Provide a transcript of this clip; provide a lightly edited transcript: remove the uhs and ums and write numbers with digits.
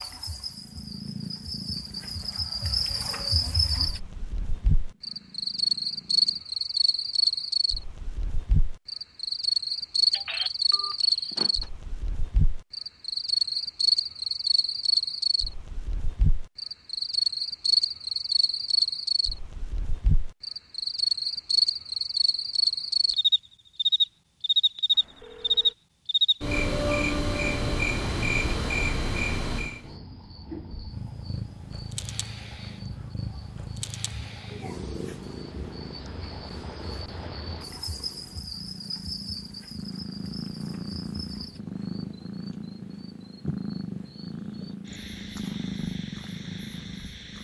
(no speech)